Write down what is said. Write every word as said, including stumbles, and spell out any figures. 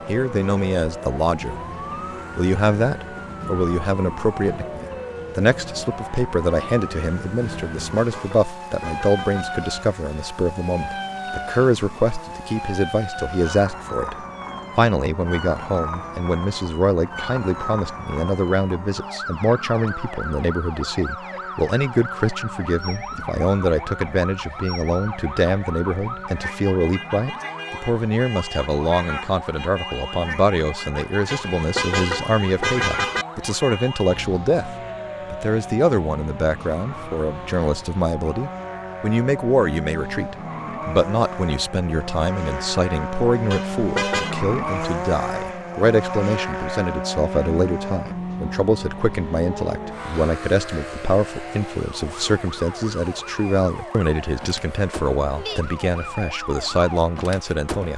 Here they know me as the Lodger. Will you have that, or will you have an appropriate nickname? The next slip of paper that I handed to him administered the smartest rebuff that my dull brains could discover on the spur of the moment. The cur is requested to keep his advice till he is asked for it. Finally, when we got home, and when Missus Roylake kindly promised me another round of visits and more charming people in the neighborhood to see, will any good Christian forgive me if I own that I took advantage of being alone to damn the neighborhood and to feel relieved by it? The Porvenir must have a long and confident article upon Barrios and the irresistibleness of his army of Cato. It's a sort of intellectual death. But there is the other one in the background for a journalist of my ability. When you make war, you may retreat, but not when you spend your time in inciting poor ignorant fools to kill and to die. The right explanation presented itself at a later time, when troubles had quickened my intellect, and when I could estimate the powerful influence of circumstances at its true value. Terminated his discontent for a while, then began afresh with a sidelong glance at Antonia.